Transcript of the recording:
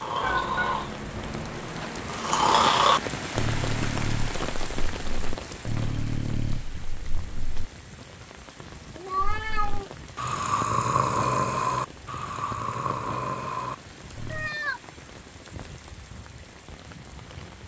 (no speech)